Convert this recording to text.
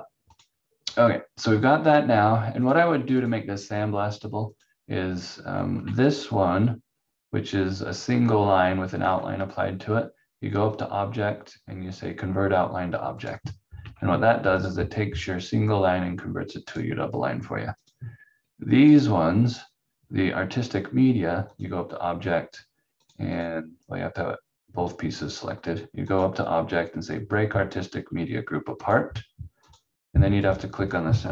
Okay, so we've got that now. And what I would do to make this sandblastable is this one, which is a single line with an outline applied to it. You go up to Object and you say Convert Outline to Object. And what that does is it takes your single line and converts it to your double line for you. These ones, the artistic media, you go up to Object and well, you have to have both pieces selected. You go up to Object and say Break Artistic Media Group Apart. And then you'd have to click on the center